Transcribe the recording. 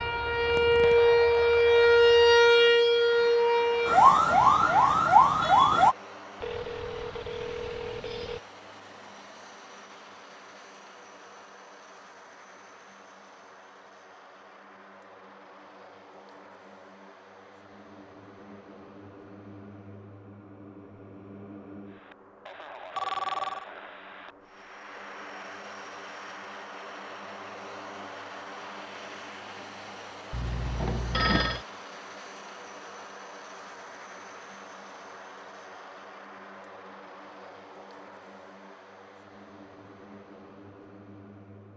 (no speech)